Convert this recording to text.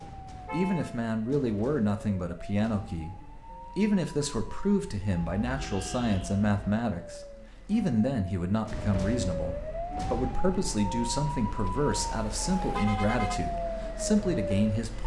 Even if man really were nothing but a piano key, even if this were proved to him by natural science and mathematics, even then he would not become reasonable, but would purposely do something perverse out of simple ingratitude, simply to gain his